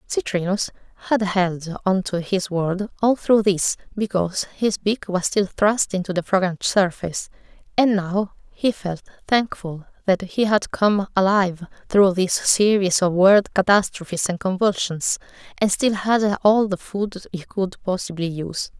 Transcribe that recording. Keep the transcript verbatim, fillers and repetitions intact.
Citrinus had held onto his world all through this, because his beak was still thrust into the fragrant surface, and now he felt thankful that he had come alive through this series of world catastrophes and convulsions, and still had all the food he could possibly use.